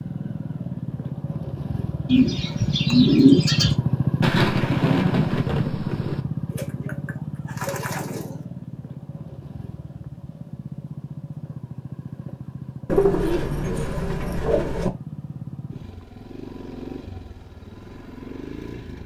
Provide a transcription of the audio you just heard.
(no speech)